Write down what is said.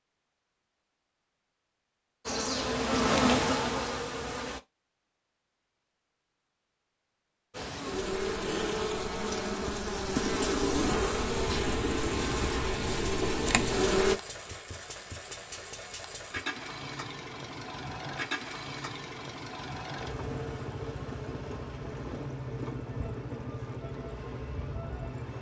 (no speech)